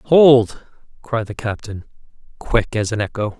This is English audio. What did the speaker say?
"Hold!" cried the captain, quick as an echo.